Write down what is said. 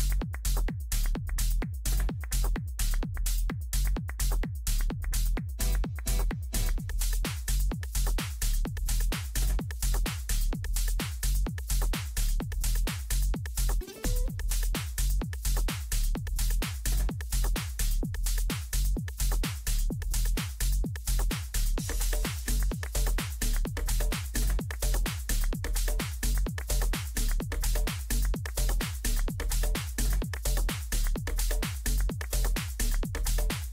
(no speech)